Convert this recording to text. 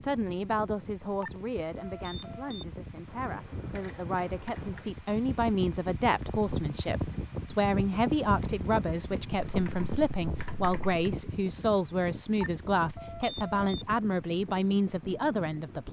Suddenly, Baldos's horse reared and began to plunge as if in terror, so that the rider kept his seat only by means of adept horsemanship, wearing heavy Arctic rubbers which kept him from slipping, while Grace, whose soles were as smooth as glass, kept her balance admirably by means of the other end of the